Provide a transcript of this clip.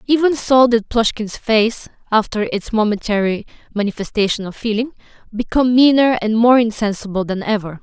even so did Plushkin's face, after its momentary manifestation of feeling, become meaner and more insensible than ever.